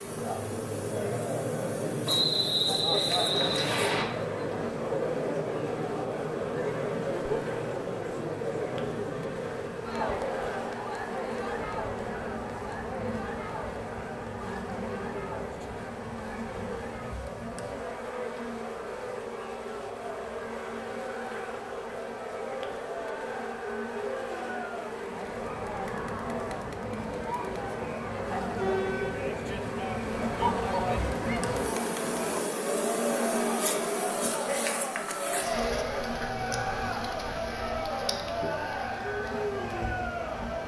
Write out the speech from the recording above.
(no speech)